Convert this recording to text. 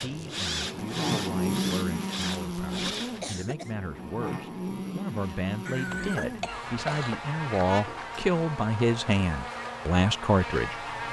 He and his beautiful wife were in our power. And to make matters worse, one of our band lay dead beside the inner wall, killed by his hand. Last cartridge.